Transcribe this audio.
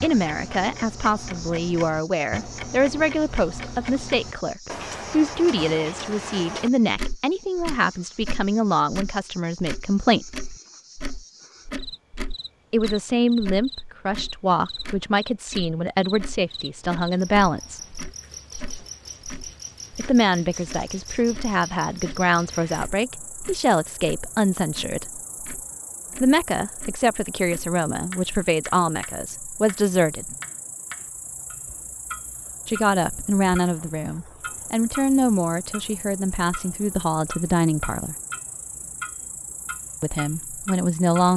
In America, as possibly you are aware, there is a regular post of mistake clerk, whose duty it is to receive in the neck anything that happens to be coming along when customers make complaint. It was the same limp, crushed walk which Mike had seen when Edward's safety still hung in the balance. If the man Bickersdyke is proved to have had good grounds for his outbreak, he shall escape uncensured. The Mecca, except for the curious aroma, which pervades all Meccas, was deserted. She got up and ran out of the room, and returned no more till she heard them passing through the hall to the dining parlor. With him, when it was no longer